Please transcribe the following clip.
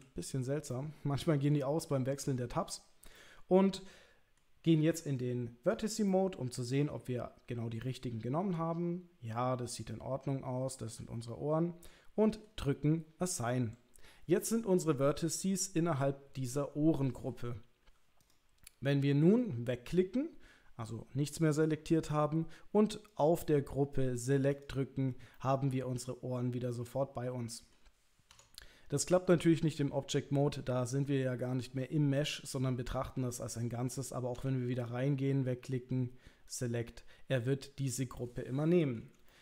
Bisschen seltsam. Manchmal gehen die aus beim Wechseln der Tabs. Und gehen jetzt in den Vertice-Mode, um zu sehen, ob wir genau die richtigen genommen haben. Ja, das sieht in Ordnung aus, das sind unsere Ohren. Und drücken Assign. Jetzt sind unsere Vertices innerhalb dieser Ohrengruppe. Wenn wir nun wegklicken, also nichts mehr selektiert haben und auf der Gruppe Select drücken, haben wir unsere Ohren wieder sofort bei uns. Das klappt natürlich nicht im Object Mode, da sind wir ja gar nicht mehr im Mesh, sondern betrachten das als ein Ganzes. Aber auch wenn wir wieder reingehen, wegklicken, Select, er wird diese Gruppe immer nehmen.